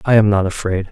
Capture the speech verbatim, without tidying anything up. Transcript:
I am not afraid.